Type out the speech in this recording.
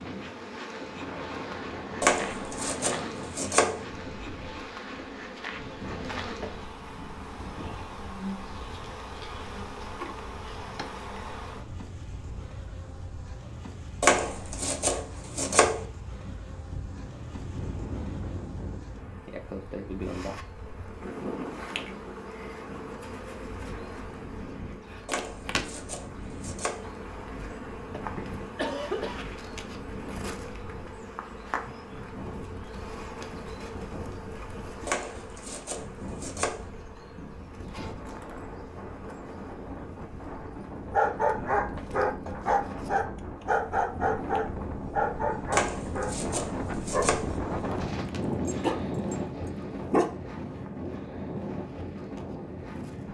Ecco il bionda.